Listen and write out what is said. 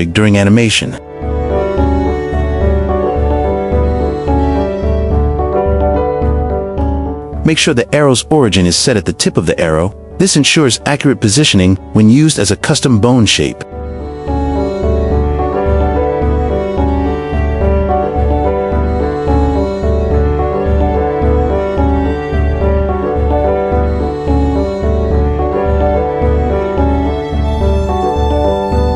during animation. Make sure the arrow's origin is set at the tip of the arrow. This ensures accurate positioning when used as a custom bone shape.